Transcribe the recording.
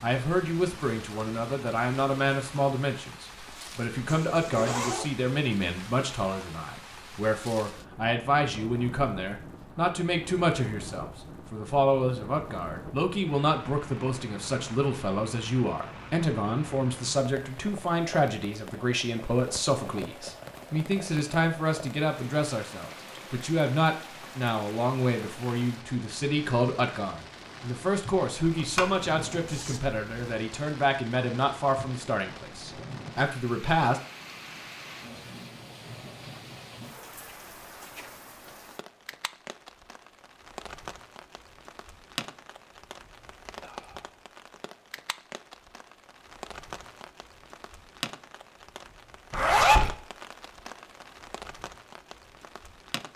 I have heard you whispering to one another that I am not a man of small dimensions. But if you come to Utgard, you will see there many men much taller than I. Wherefore, I advise you, when you come there, not to make too much of yourselves. For the followers of Utgard, Loki will not brook the boasting of such little fellows as you are. Antigone forms the subject of 2 fine tragedies of the Grecian poet Sophocles. Methinks it is time for us to get up and dress ourselves. But you have not now a long way before you to the city called Utgard. In the first course, Hugi so much outstripped his competitor that he turned back and met him not far from the starting place. After the repast,